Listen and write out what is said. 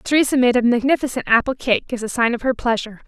Teresa made a magnificent apple cake as a sign of her pleasure.